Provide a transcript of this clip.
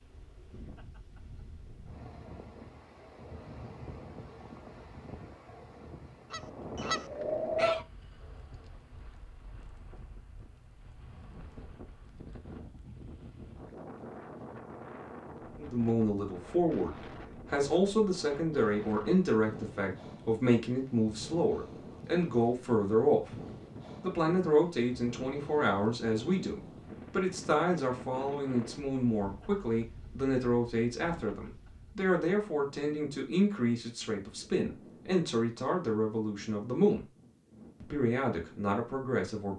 Move a little forward has also the secondary or indirect effect of making it move slower and go further off. The planet rotates in 24 hours as we do, but its tides are following its moon more quickly than it rotates after them. They are therefore tending to increase its rate of spin and to retard the revolution of the moon. Periodic, not a progressive or